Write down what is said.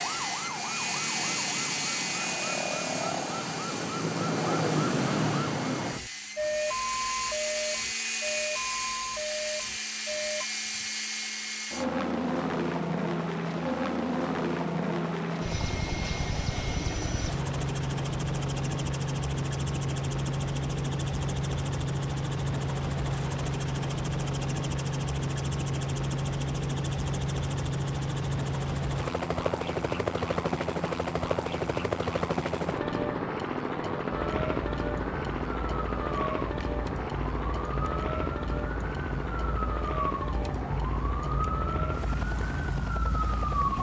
(no speech)